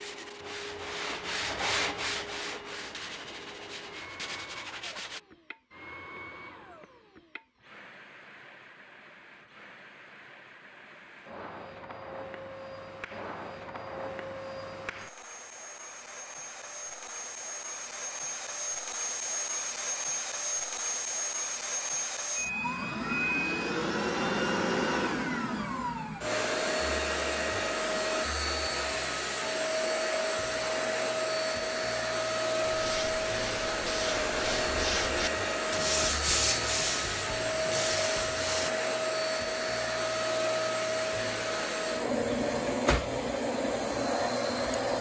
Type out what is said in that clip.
(no speech)